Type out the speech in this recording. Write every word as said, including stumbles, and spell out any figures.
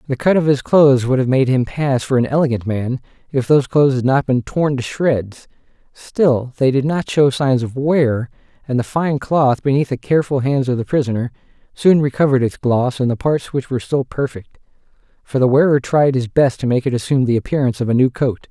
The cut of his clothes would have made him pass for an elegant man if those clothes had not been torn to shreds. Still, they did not show signs of wear, and the fine cloth beneath the careful hands of the prisoner soon recovered its gloss in the parts which were still perfect, for the wearer tried his best to make it assume the appearance of a new coat.